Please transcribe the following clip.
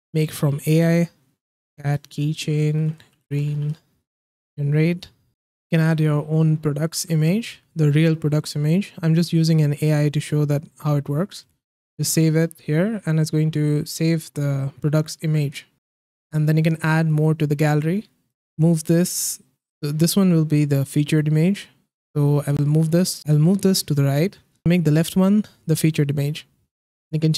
make from AI cat keychain green generate. You can add your own products image, the real products image. I'm just using an AI to show that how it works. Just save it here and it's going to save the products image. And then you can add more to the gallery. Move this. This one will be the featured image. So I will move this. I'll move this to the right. Make the left one the featured image. You can